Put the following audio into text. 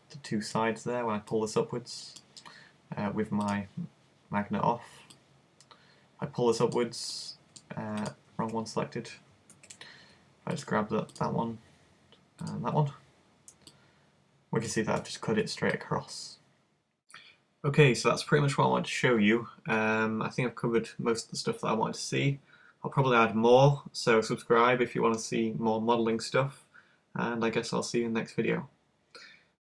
the two sides there when I pull this upwards with my magnet off. If I pull this upwards, wrong one selected. If I just grab that one and that one, we can see that I've just cut it straight across. Okay, so that's pretty much what I wanted to show you. I think I've covered most of the stuff that I wanted to see. I'll probably add more, so subscribe if you want to see more modelling stuff, and I guess I'll see you in the next video.